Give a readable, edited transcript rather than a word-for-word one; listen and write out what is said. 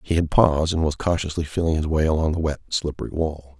He had paused and was cautiously feeling his way along the wet, slippery wall.